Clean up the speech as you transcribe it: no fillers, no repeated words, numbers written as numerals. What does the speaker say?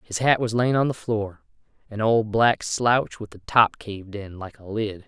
His hat was laying on the floor, an old black slouch with the top caved in like a lid.